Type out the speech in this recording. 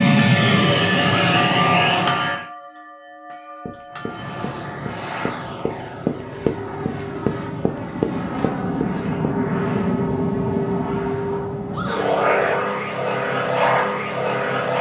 (no speech)